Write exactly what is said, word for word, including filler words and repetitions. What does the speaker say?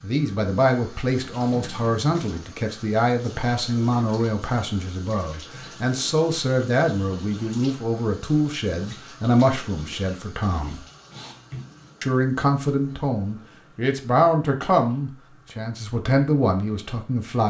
These, by the by, were placed almost horizontally to catch the eye of the passing monorail passengers above, and so served admirably to roof over a tool shed and a mushroom shed for Tom. In confident tone, "It's bound to come," chances were ten to one he was talking of fly